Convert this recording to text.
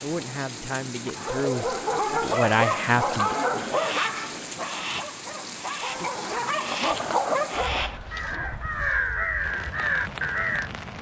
I wouldn't have time to get through what I have to do.